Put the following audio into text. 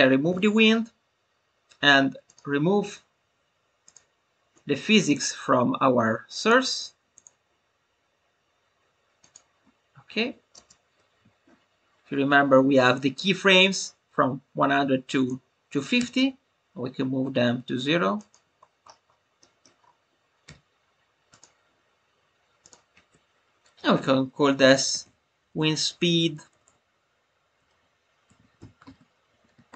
remove the wind and remove the physics from our source. Okay. If you remember, we have the keyframes from 100 to 250. We can move them to 0. And we can call this wind speed